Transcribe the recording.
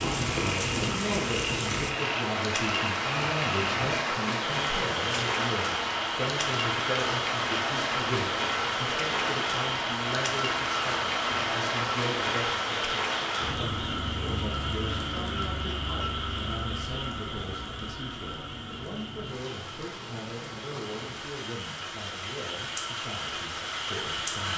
Well, effettivamente guarda ti dico in Italia invece non ce ne sono, niente. Diciamo che l'università è appunto più studenti, diciamo che diciamo meglio efficiente, nel sentiero diretto che formazione applicata, non hanno sempre questa precisione. L'altra cosa, poi nelle loro teorie, nelle loro, diciamo, teorie,